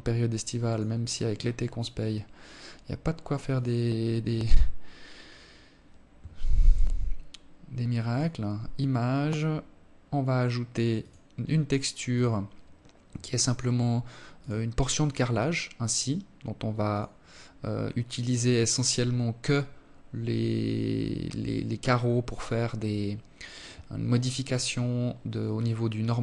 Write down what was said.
période estivale, même si avec l'été qu'on se paye, il n'y a pas de quoi faire des miracles. Image, on va ajouter une texture qui est simplement une portion de carrelage, ainsi, dont on va utiliser essentiellement que les carreaux pour faire une modification au niveau du normal.